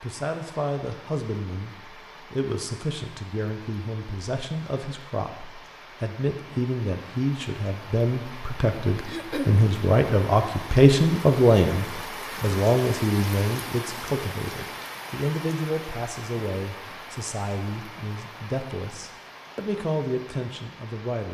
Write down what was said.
To satisfy the husbandman, it was sufficient to guarantee him possession of his crop, admit even that he should have been protected in his right of occupation of land as long as he remained its cultivator. The individual passes away, society is deathless. Let me call the attention of the writer